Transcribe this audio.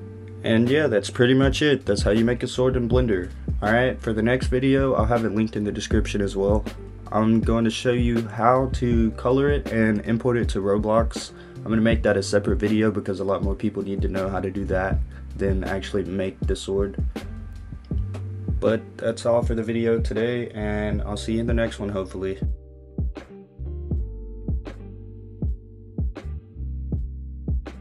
And yeah, that's pretty much it. That's how you make a sword in Blender. Alright, for the next video, I'll have it linked in the description as well. I'm going to show you how to color it and import it to Roblox. I'm going to make that a separate video because a lot more people need to know how to do that than actually make the sword. But that's all for the video today, and I'll see you in the next one hopefully.